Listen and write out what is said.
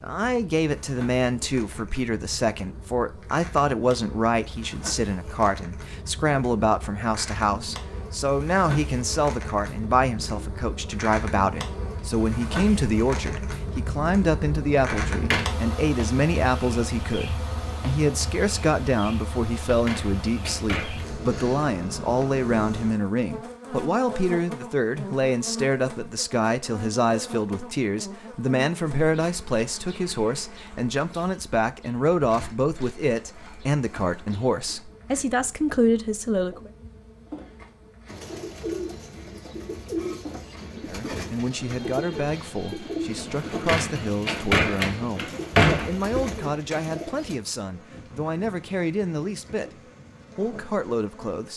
I gave it to the man, too, for Peter II, for I thought it wasn't right he should sit in a cart and scramble about from house to house. So now he can sell the cart and buy himself a coach to drive about in. So when he came to the orchard, he climbed up into the apple tree and ate as many apples as he could. And he had scarce got down before he fell into a deep sleep. But the lions all lay round him in a ring. But while Peter III lay and stared up at the sky till his eyes filled with tears, the man from Paradise Place took his horse and jumped on its back and rode off both with it and the cart and horse. As he thus concluded his soliloquy. And when she had got her bag full, she struck across the hills toward her own home. But in my old cottage I had plenty of sun, though I never carried in the least bit. Whole cartload of clothes,